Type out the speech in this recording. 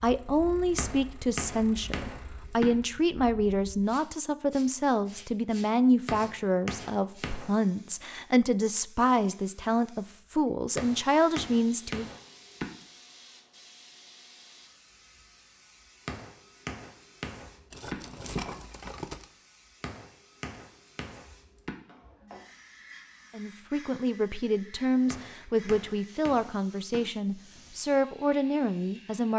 I only speak to censure. I entreat my readers not to suffer themselves to be the manufacturers of puns, and to despise this talent of fools and childish means to and frequently repeated terms with which we fill our conversation serve ordinarily as a